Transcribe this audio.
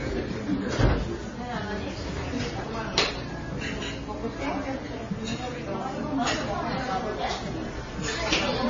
(no speech)